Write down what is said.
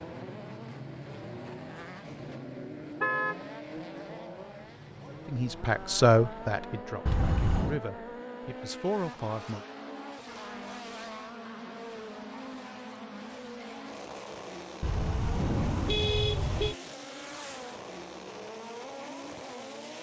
in his pack so that it dropped back in the river. It was 4 or 5 months.